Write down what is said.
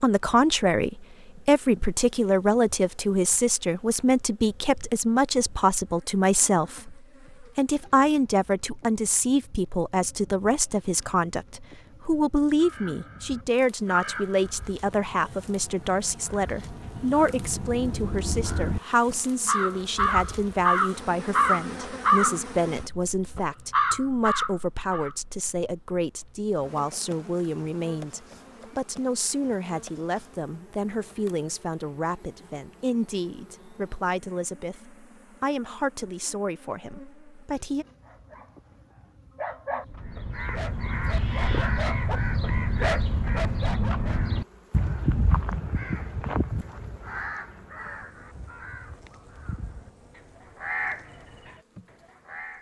On the contrary, every particular relative to his sister was meant to be kept as much as possible to myself. And if I endeavor to undeceive people as to the rest of his conduct, who will believe me? She dared not relate the other half of Mr. Darcy's letter, nor explain to her sister how sincerely she had been valued by her friend. Mrs. Bennet was in fact too much overpowered to say a great deal while Sir William remained. But no sooner had he left them than her feelings found a rapid vent. "Indeed," replied Elizabeth, "I am heartily sorry for him, but he..."